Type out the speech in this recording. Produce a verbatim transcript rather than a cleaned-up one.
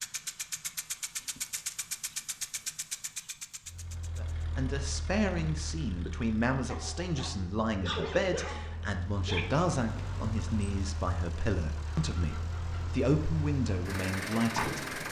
A despairing scene between Mademoiselle Stangerson lying in her bed and Monsieur Darzac on his knees by her pillow. In front of me, the open window remained lighted,